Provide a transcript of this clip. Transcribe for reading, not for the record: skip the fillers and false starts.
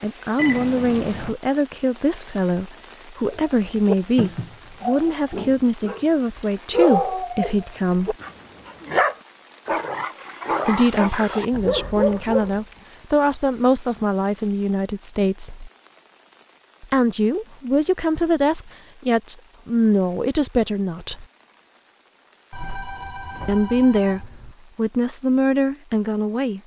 and I'm wondering if whoever killed this fellow, whoever he may be, wouldn't have killed Mr. Gilverthwaite too, if he'd come. Indeed, I'm partly English, born in Canada, though I've spent most of my life in the United States. And you? Will you come to the desk? Yet, no, it is better not. And been there, witnessed the murder and gone away.